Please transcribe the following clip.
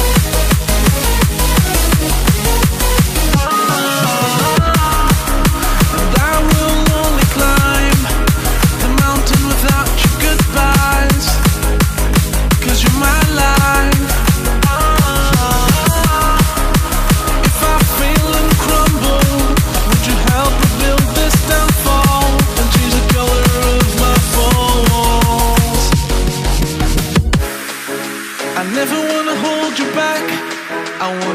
I never wanna hold you back. I want